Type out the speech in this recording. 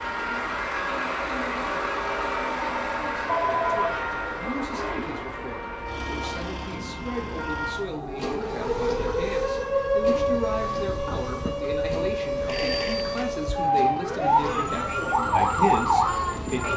New societies were formed. Those centipedes spread over the soil being worked out by their ants, and which derived their power from the annihilation of the few classes whom they enlisted in their protection. Like his, it